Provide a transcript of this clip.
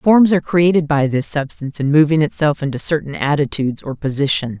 Forms are created by this substance in moving itself into certain attitudes or position.